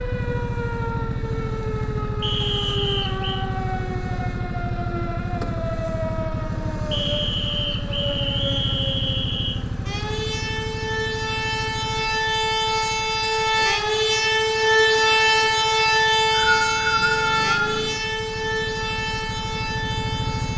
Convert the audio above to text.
(no speech)